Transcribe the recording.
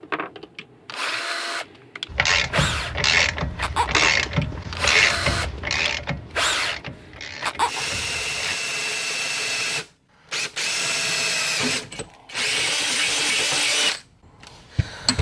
(no speech)